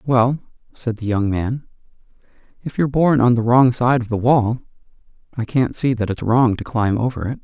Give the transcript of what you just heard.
"Well," said the young man, "if you're born on the wrong side of the wall, I can't see that it's wrong to climb over it."